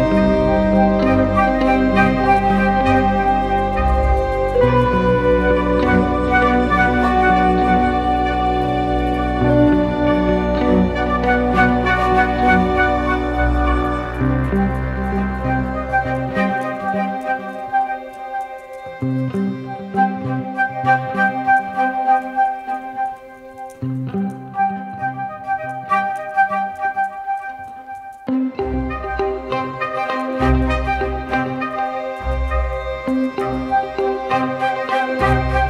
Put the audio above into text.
(no speech)